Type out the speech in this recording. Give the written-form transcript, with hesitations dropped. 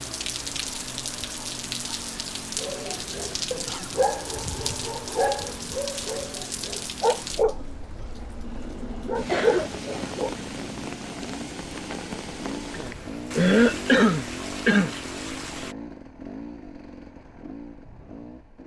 (no speech)